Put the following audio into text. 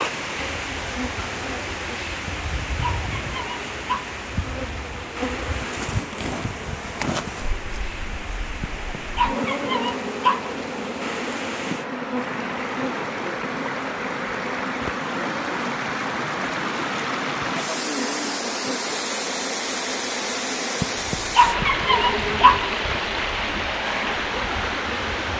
(no speech)